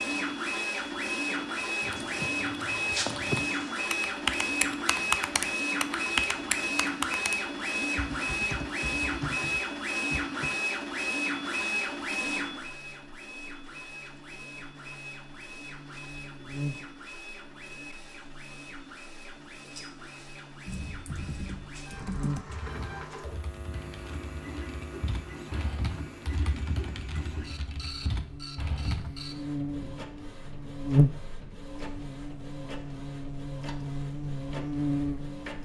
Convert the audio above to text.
(no speech)